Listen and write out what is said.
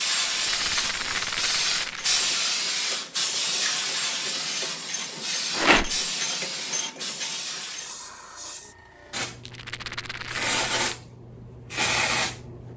(no speech)